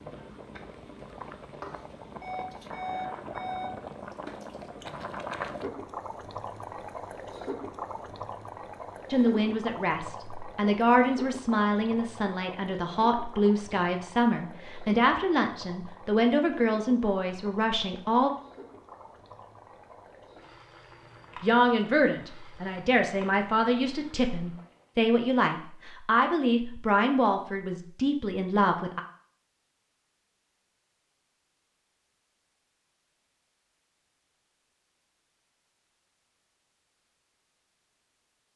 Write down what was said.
And the wind was at rest, and the gardens were smiling in the sunlight under the hot blue sky of summer, and after luncheon the Wendover girls and boys were rushing all young and verdant, and I dare say my father used to tip him. Say what you like. I believe Brian Walford was deeply in love with